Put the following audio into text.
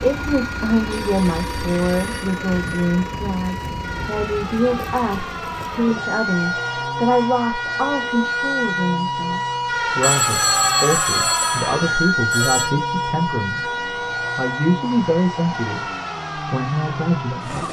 It was only when my 4 little green flags had revealed us to each other that I lost all control over myself. Granted, horses and other people do have gifted temperaments are usually very sensitive when held judgment.